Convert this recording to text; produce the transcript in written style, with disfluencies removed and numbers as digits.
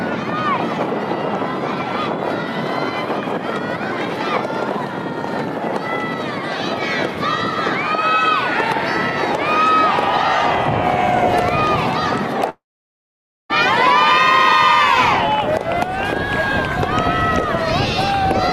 (no speech)